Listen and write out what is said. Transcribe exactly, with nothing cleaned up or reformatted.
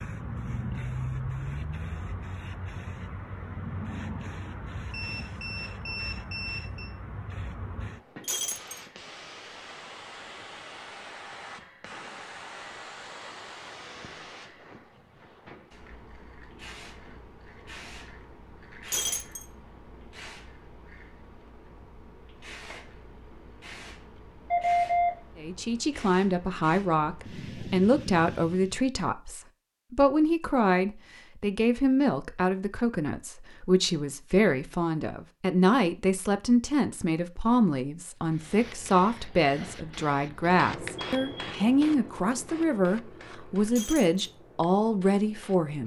Chi-Chi climbed up a high rock and looked out over the treetops. But when he cried, they gave him milk out of the coconuts, which he was very fond of. At night, they slept in tents made of palm leaves on thick, soft beds of dried grass. Hanging across the river was a bridge all ready for him.